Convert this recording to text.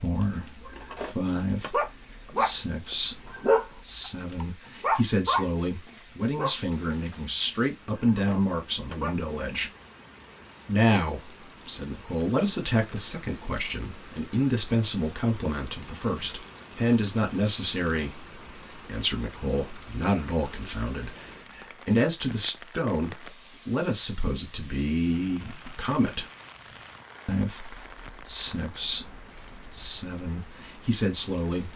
4, 5, 6, 7. He said slowly, wetting his finger and making straight up and down marks on the window ledge. Now, said Nicole, let us attack the second question, an indispensable complement of the first. And is not necessary, answered Nicole, not at all confounded. And as to the stone, let us suppose it to be a comet. 5, 6, 7. He said slowly,